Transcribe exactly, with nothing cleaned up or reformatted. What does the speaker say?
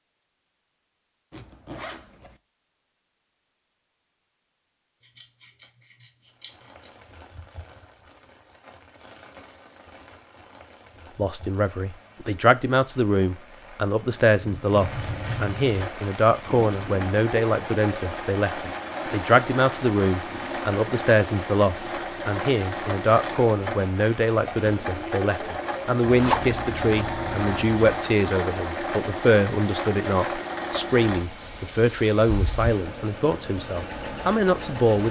Lost in reverie, they dragged him out of the room and up the stairs into the loft, and here, in a dark corner where no daylight could enter, they left him. They dragged him out of the room and up the stairs into the loft, and here, in a dark corner where no daylight could enter, they left him. And the wind kissed the tree, and the dew wept tears over him, but the fir understood it not. Screaming, the fir tree alone was silent, and he thought to himself, am I not to bore with